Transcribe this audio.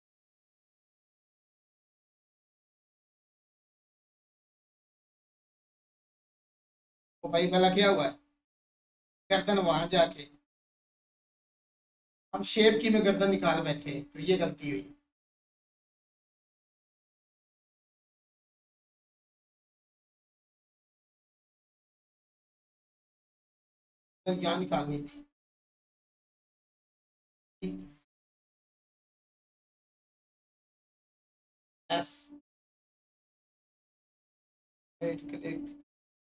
तो भाई भला क्या हुआ है, गर्दन वहां जाके हम शेप की में गर्दन निकाल बैठे, तो ये गलती हुई। यहाँ निकालनी थी, एस राइट क्लिक